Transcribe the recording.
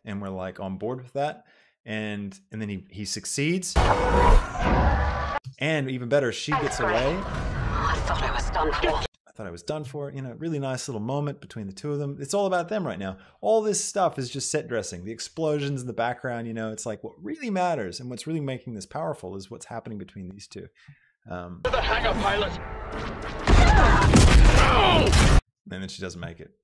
and we're like on board with that. And then he succeeds. And even better, she gets away. I thought I was done for. I thought I was done for. You know, really nice little moment between the two of them. It's all about them right now. All this stuff is just set dressing. The explosions in the background, you know, it's like what really matters and what's really making this powerful is what's happening between these two. The hangar pilot. And then she doesn't make it.